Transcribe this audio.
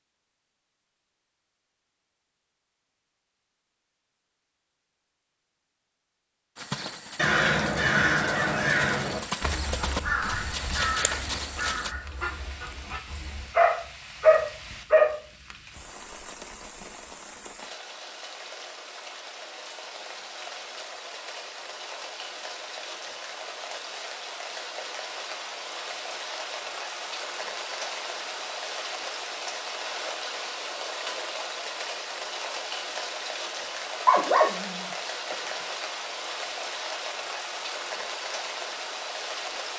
(no speech)